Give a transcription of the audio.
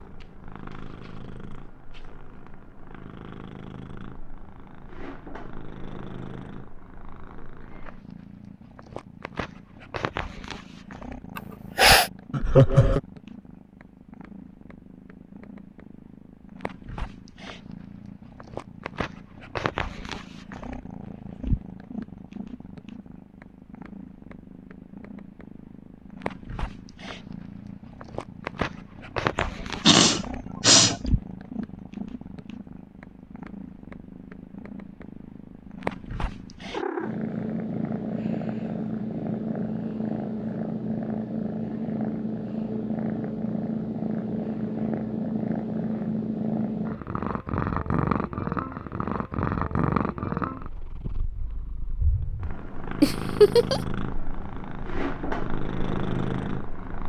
(no speech)